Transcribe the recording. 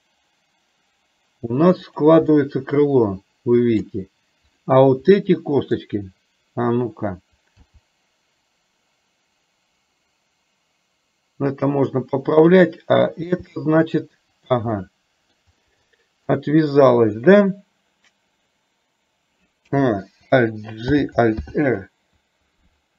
у нас складывается крыло, вы видите. А вот эти косточки, а ну-ка, это можно поправлять, а это значит, ага, отвязалось, да? Alt-G, Alt-R.